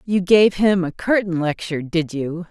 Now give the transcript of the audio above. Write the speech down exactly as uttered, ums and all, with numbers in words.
You gave him a curtain lecture, did you?